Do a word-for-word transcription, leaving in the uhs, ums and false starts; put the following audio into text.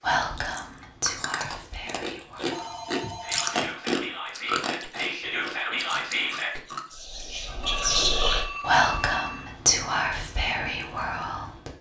Welcome to our fairy world. Welcome to our fairy world.